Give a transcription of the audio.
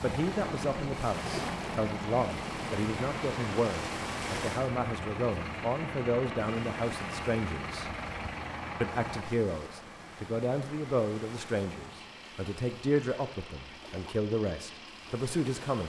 But he that was up in the palace held it long, that he was not getting word as to how matters were going, calling for those down in the house of the strangers, active heroes, to go down to the abode of the strangers, and to take Deirdre up with them, and kill the rest. The pursuit is coming.